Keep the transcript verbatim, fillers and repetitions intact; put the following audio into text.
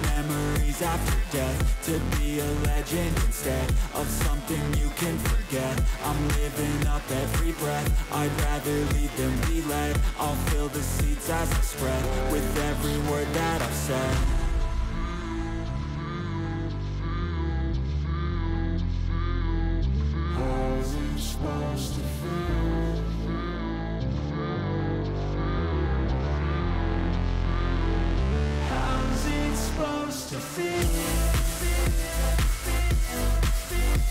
Memories after death, to be a legend instead of something you can forget. I'm living up every breath, I'd rather lead than be led. I'll fill the seats as I spread with every word that I've said. How's it supposed to feel? How's it supposed to feel?